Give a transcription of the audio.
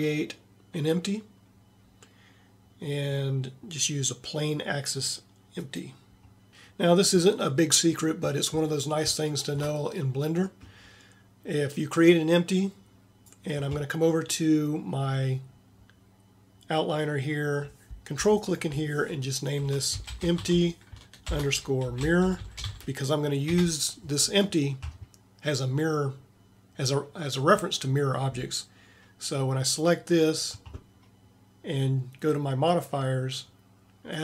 create an empty and just use a plain axis empty. Now this isn't a big secret, but it's one of those nice things to know in Blender. If you create an empty, and I'm going to come over to my outliner here, control click in here and just name this empty underscore mirror, because I'm going to use this empty as a mirror, as a reference to mirror objects. So when I select this and go to my modifiers,